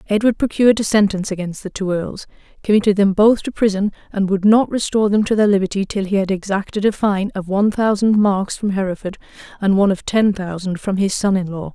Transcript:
Edward procured a sentence against the 2 earls, committed them both to prison, and would not restore them to their liberty till he had exacted a fine of 1,000 marks from Hereford and one of 10,000 from his son-in-law.